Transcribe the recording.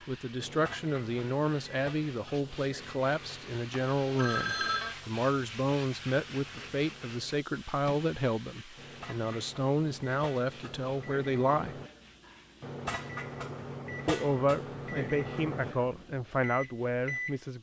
With the destruction of the enormous abbey, the whole place collapsed in a general ruin. The martyrs' bones met with the fate of the sacred pile that held them, and not a stone is now left to tell where they lie. Go over and pay him a call and find out where Mrs.